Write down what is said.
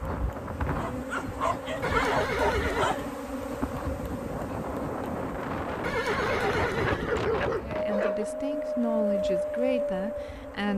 And the distinct knowledge is greater, and